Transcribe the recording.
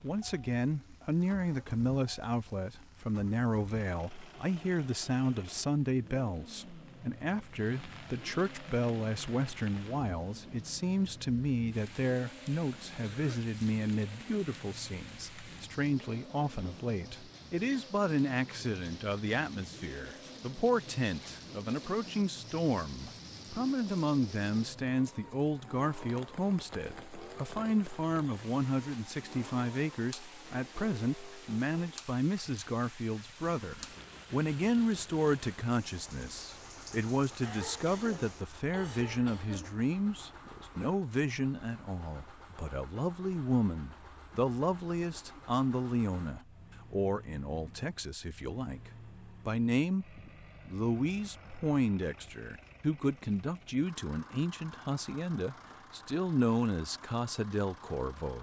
Once again, nearing the Camillus outlet from the narrow vale, I hear the sound of Sunday bells, and after the church bell-less western wilds, it seems to me that their notes have visited me amid beautiful scenes, strangely often of late. It is but an accident of the atmosphere, the portent of an approaching storm. Prominent among them stands the old Garfield homestead, a fine farm of 165 acres, at present managed by Mrs. Garfield's brother. When again restored to consciousness, it was to discover that the fair vision of his dreams was no vision at all, but a lovely woman, the loveliest on the Leona, or in all Texas if you like, by name Louise Poindexter, who could conduct you to an ancient hacienda still known as Casa del Corvo.